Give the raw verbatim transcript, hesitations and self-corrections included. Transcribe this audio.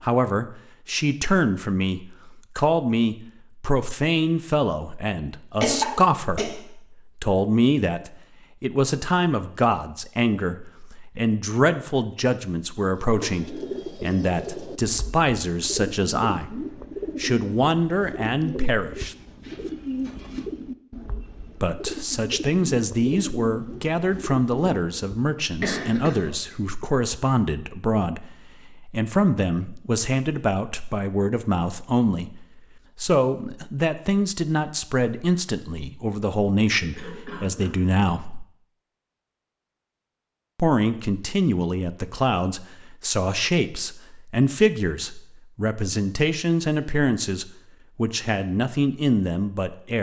However, she turned from me, called me profane fellow and a scoffer, told me that it was a time of God's anger, and dreadful judgments were approaching, and that despisers such as I should wander and perish. But such things as these were gathered from the letters of merchants and others who corresponded abroad, and from them was handed about by word of mouth only, so that things did not spread instantly over the whole nation, as they do now. Pouring continually at the clouds, saw shapes and figures, representations and appearances, which had nothing in them but air.